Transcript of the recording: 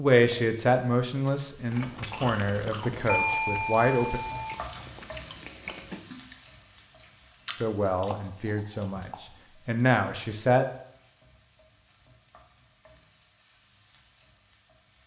Away she had sat motionless in a corner of the coach, with wide open so well and feared so much. And now she sat